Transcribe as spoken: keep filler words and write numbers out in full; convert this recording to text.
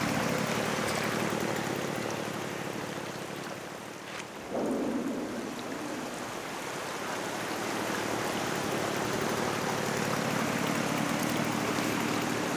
(no speech)